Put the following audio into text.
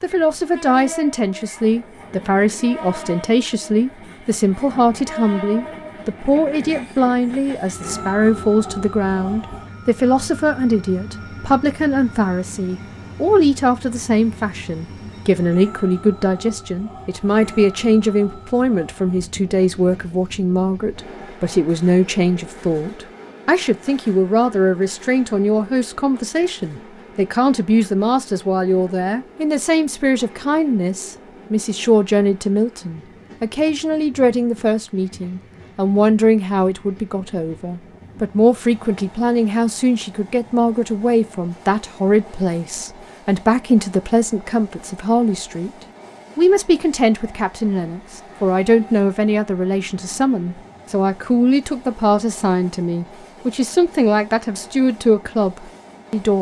The philosopher dies sententiously, the Pharisee ostentatiously, the simple-hearted humbly, the poor idiot blindly as the sparrow falls to the ground. The philosopher and idiot, publican and Pharisee, all eat after the same fashion. Given an equally good digestion, it might be a change of employment from his 2 days' work of watching Margaret, but it was no change of thought. I should think you were rather a restraint on your host's conversation. They can't abuse the masters while you're there. In the same spirit of kindness, Mrs. Shaw journeyed to Milton, occasionally dreading the first meeting, and wondering how it would be got over, but more frequently planning how soon she could get Margaret away from that horrid place, and back into the pleasant comforts of Harley Street. We must be content with Captain Lennox, for I don't know of any other relation to summon, so I coolly took the part assigned to me, which is something like that of steward to a club.